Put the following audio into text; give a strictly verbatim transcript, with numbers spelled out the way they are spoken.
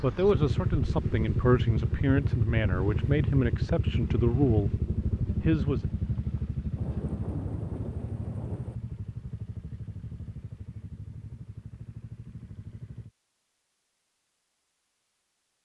But there was a certain something in Pershing's appearance and manner which made him an exception to the rule. His was